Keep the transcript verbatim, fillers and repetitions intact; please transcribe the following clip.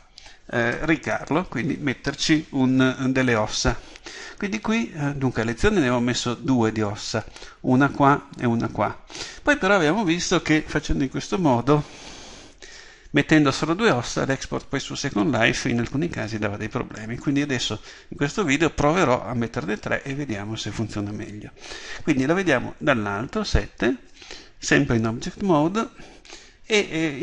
eh, ricarlo, quindi metterci un, un delle ossa. Quindi qui, eh, dunque a lezione ne avevo messo due di ossa, una qua e una qua. Poi però abbiamo visto che facendo in questo modo, mettendo solo due ossa, l'export poi su Second Life in alcuni casi dava dei problemi. Quindi adesso in questo video proverò a metterne tre e vediamo se funziona meglio. Quindi la vediamo dall'alto, sette, sempre in Object Mode, e, e